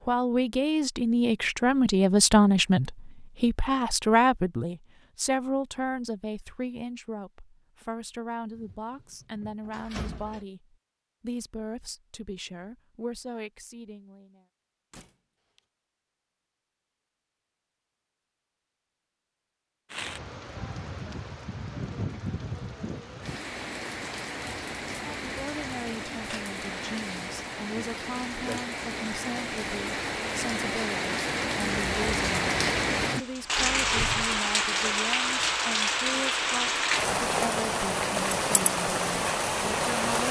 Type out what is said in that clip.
While we gazed in the extremity of astonishment, he passed rapidly several turns of a 3-inch rope, first around the box and then around his body. These berths, to be sure, were so exceedingly narrow. And was a compound of misanthropy, sensibilities, and reason. To these qualities he united the warmest and truest heart that could ever be in a human being. Like her mother